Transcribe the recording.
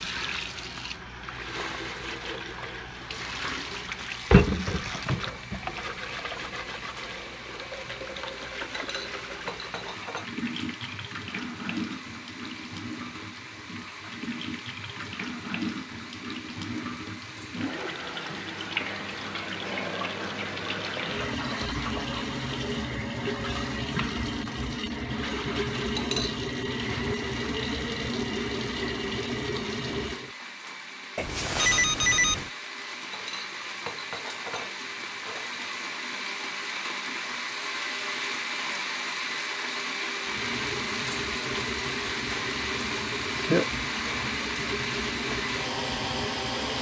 Yep.